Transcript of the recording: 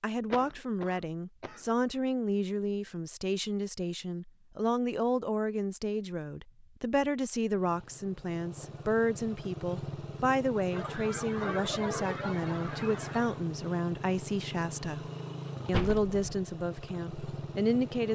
I had walked from Reading, sauntering leisurely from station to station along the old Oregon stage road, the better to see the rocks and plants, birds and people, by the way tracing the rushing Sacramento to its fountains around icy Shasta, a little distance above camp, and indicated